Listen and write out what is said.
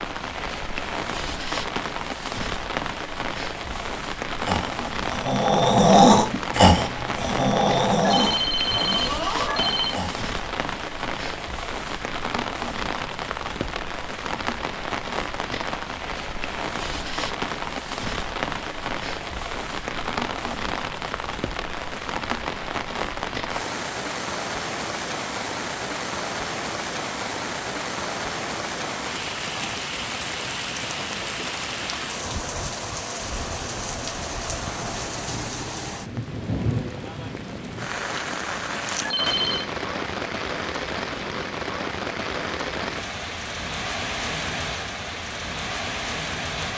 (no speech)